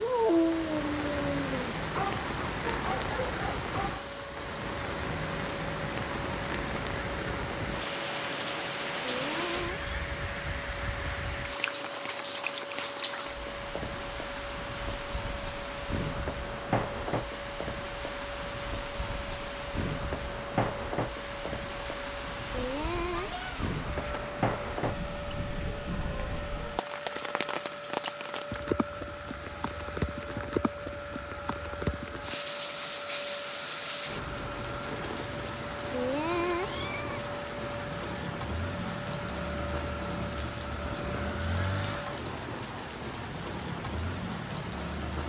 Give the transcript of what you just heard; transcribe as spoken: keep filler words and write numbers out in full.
(no speech)